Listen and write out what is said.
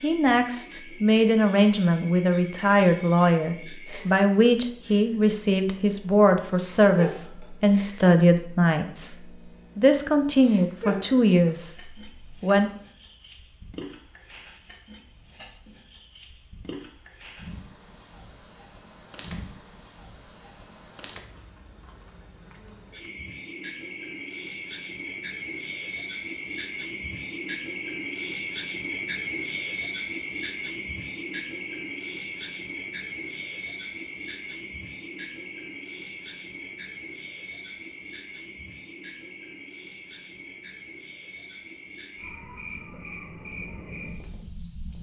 He next made an arrangement with a retired lawyer, by which he received his board for service and studied nights. This continued for 2 years, when